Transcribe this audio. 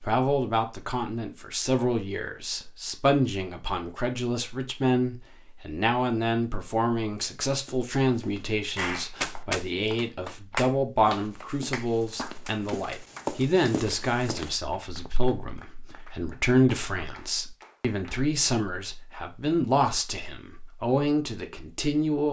travelled about the Continent for several years, sponging upon credulous rich men, and now and then performing successful transmutations by the aid of double-bottomed crucibles and the like. He then disguised himself as a pilgrim, and returned to France. Even 3 summers have been lost to him, owing to the continual